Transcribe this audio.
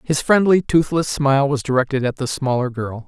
His friendly, toothless smile was directed at the smaller girl.